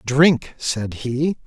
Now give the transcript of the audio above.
"Drink," said he.